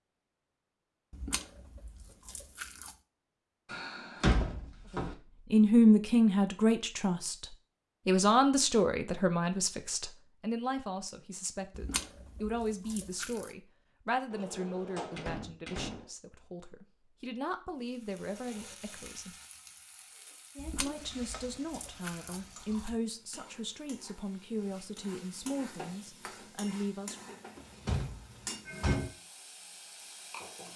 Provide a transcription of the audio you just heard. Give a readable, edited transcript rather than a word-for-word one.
in whom the king had great trust. It was on the story that her mind was fixed, and in life also, he suspected, it would always be the story, rather than its remoter imaginative issues that would hold her. He did not believe there were ever any echoes. Yet lightness does not, however, impose such restraints upon curiosity in small things, and leave us free.